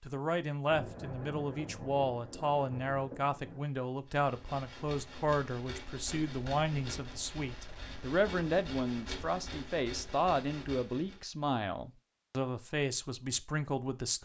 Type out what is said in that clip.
To the right and left, in the middle of each wall, a tall and narrow Gothic window looked out upon a closed corridor which pursued the windings of the suite. The Reverend Edwin's frosty face thawed into a bleak smile. The face was besprinkled with the